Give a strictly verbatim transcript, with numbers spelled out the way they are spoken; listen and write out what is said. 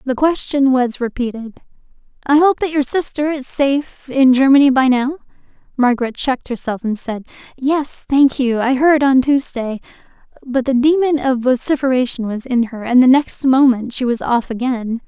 The question was repeated. "I hope that your sister is safe in Germany by now?" Margaret checked herself and said, "Yes, thank you. I heard on Tuesday." But the demon of vociferation was in her, and the next moment she was off again.